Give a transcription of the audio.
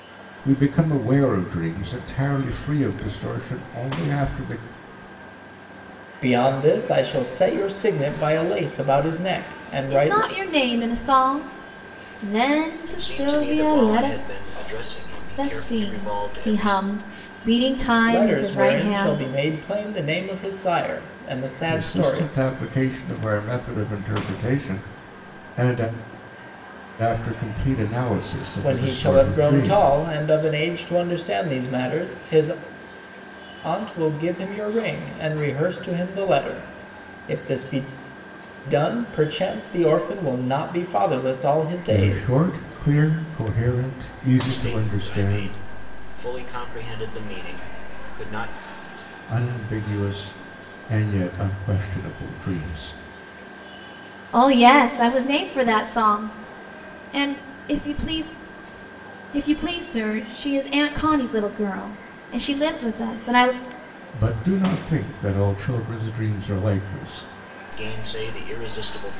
We become aware of dreams entirely free of distortion only after the... Beyond this, I shall set your signet by a lace about his neck, and write... Is not your name in a song? And then to Sylvia Letter. Let's see, he hummed, beating time with his right hand. Shall be made plain the name of his sire, and the sad story. Consistent application of our method of interpretation, and after complete analysis of when he shall have grown tall and of an age to understand these matters, his aunt will give him your ring and rehearse to him the letter. If this be done, perchance the orphan will not be fatherless all his days. Short, clear, coherent, easy to understand. Fully comprehended the meaning, could not... Unambiguous and yet unquestionable dreams. Oh yes, I was named for that song. And if you please, sir, she is Aunt Connie's little girl, and she lives with us, and I... But do not think that all children's dreams are like this. Gainsay the irresistible